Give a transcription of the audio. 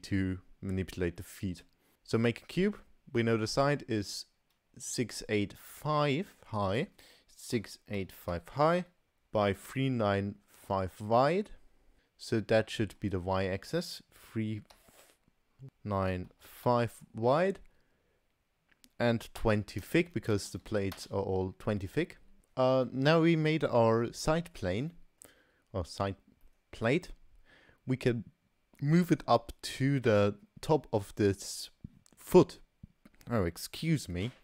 to manipulate the feet. So make a cube. We know the side is 685 high, 685 high by 395 wide. So that should be the y-axis, 395 wide and 20 thick, because the plates are all 20 thick. Now we made our side plane, or side plate. We can move it up to the top of this foot. Oh, excuse me.